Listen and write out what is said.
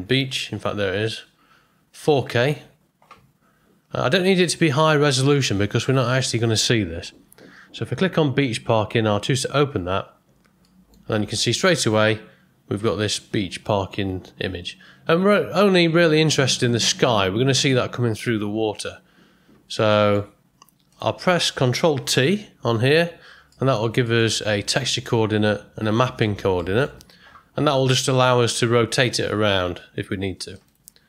Beach, in fact there it is, 4K. I don't need it to be high resolution because we're not actually going to see this. So if I click on beach parking, I'll choose to open that, and then you can see straight away we've got this beach parking image. And we're only really interested in the sky. We're going to see that coming through the water. So I'll press Ctrl T on here, and that will give us a texture coordinate and a mapping coordinate, and that will just allow us to rotate it around if we need to.